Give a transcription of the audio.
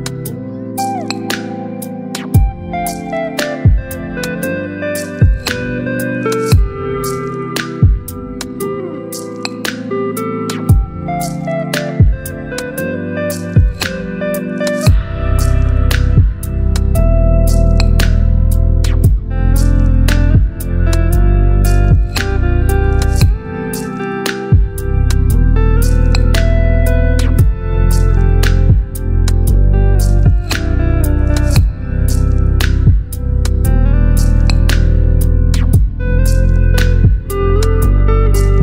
(no speech)